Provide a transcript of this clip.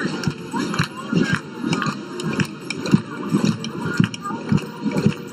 (no speech)